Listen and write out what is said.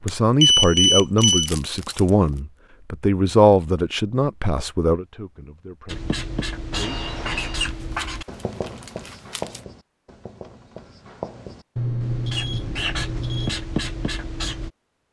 Wasani's party outnumbered them 6-1, but they resolved that it should not pass without a token of their presence.